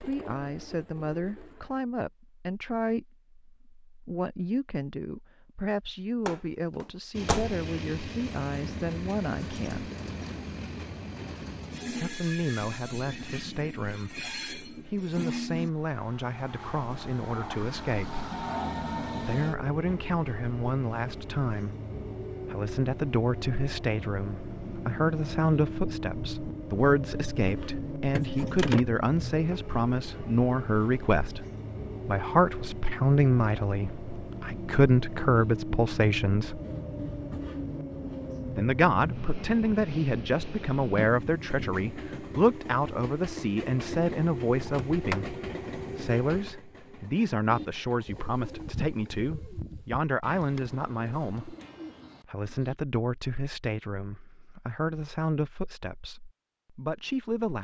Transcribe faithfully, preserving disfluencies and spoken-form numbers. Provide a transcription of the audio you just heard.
"Three Eyes," said the mother, "climb up and try what you can do. Perhaps you will be able to see better with your three eyes than One Eye can." Captain Nemo had left his stateroom. He was in the same lounge I had to cross in order to escape. There I would encounter him one last time. I listened at the door to his stateroom. I heard the sound of footsteps. The words escaped, and he could neither unsay his promise nor her request. My heart was pounding mightily. I couldn't curb its pulsations. Then the god, pretending that he had just become aware of their treachery, looked out over the sea and said in a voice of weeping, "Sailors, these are not the shores you promised to take me to. Yonder island is not my home." I listened at the door to his stateroom. I heard the sound of footsteps, but chiefly the